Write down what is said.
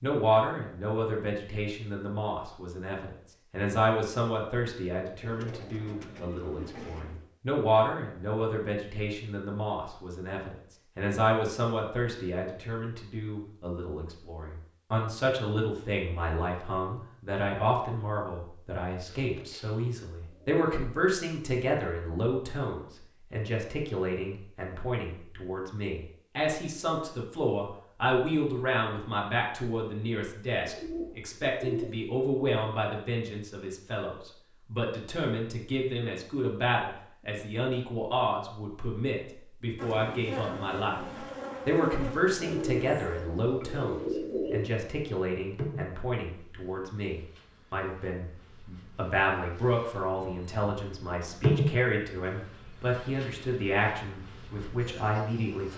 No water and no other vegetation than the moss was in evidence, and as I was somewhat thirsty I determined to do a little exploring. No water and no other vegetation than the moss was in evidence, and as I was somewhat thirsty I determined to do a little exploring. On such a little thing my life hung that I often marvel that I escaped so easily. They were conversing together in low tones, and gesticulating and pointing towards me. As he sunk to the floor, I wheeled around with my back toward the nearest desk, expecting to be overwhelmed by the vengeance of his fellows, but determined to give them as good a battle as the unequal odds would permit before I gave up my life. They were conversing together in low tones, and gesticulating and pointing towards me. Might have been a babbling brook for all the intelligence my speech carried to him, but he understood the action with which I immediately